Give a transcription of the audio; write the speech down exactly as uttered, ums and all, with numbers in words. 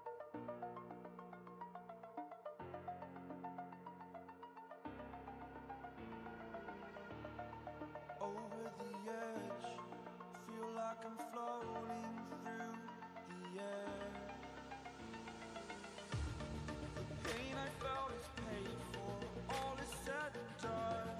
Over the edge, feel like I'm floating through the air. The pain I felt is paid for, all is said and done.